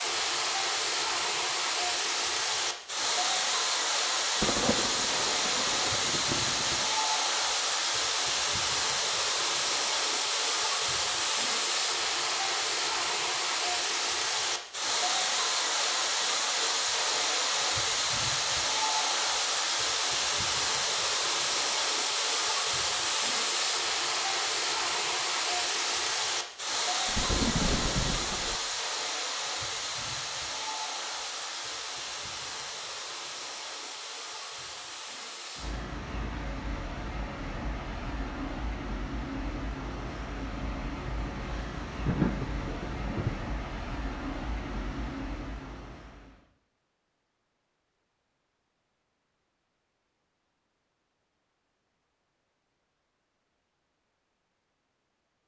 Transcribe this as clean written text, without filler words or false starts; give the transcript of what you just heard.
(no speech)